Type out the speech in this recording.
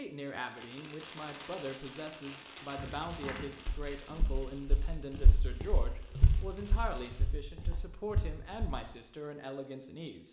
near Aberdeen, which my brother possesses by the bounty of his great uncle independent of Sir George, was entirely sufficient to support him and my sister in elegance and ease.